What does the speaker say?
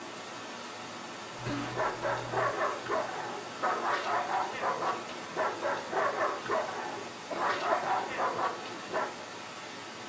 (no speech)